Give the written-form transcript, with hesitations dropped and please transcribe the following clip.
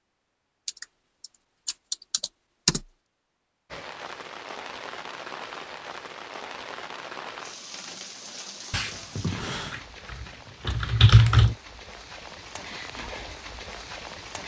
(no speech)